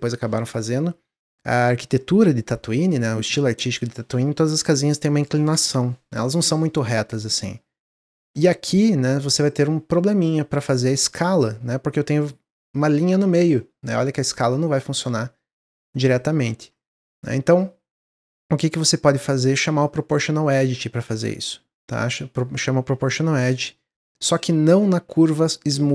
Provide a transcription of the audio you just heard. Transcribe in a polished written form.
depois acabaram fazendo. A arquitetura de Tatooine, né, o estilo artístico de Tatooine, todas as casinhas têm uma inclinação. Elas não são muito retas assim. E aqui, né, você vai ter um probleminha para fazer a escala, né, porque eu tenho uma linha no meio, né, olha que a escala não vai funcionar diretamente. Né? Então, o que você pode fazer? Chamar o Proportional Edit para fazer isso. Tá? Chama o Proportional Edit, só que não na curva Smooth